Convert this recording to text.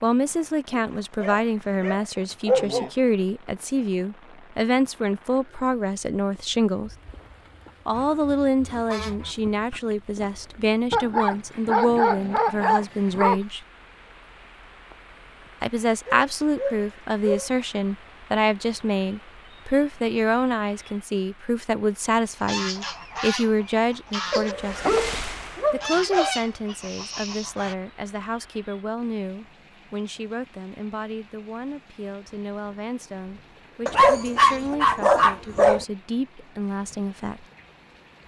While Mrs. LeCount was providing for her master's future security at Seaview, events were in full progress at North Shingles. All the little intelligence she naturally possessed vanished at once in the whirlwind of her husband's rage. I possess absolute proof of the assertion that I have just made, proof that your own eyes can see, proof that would satisfy you if you were judge in a court of justice. The closing sentences of this letter, as the housekeeper well knew when she wrote them, embodied the one appeal to Noel Vanstone, which could be certainly trusted to produce a deep and lasting effect.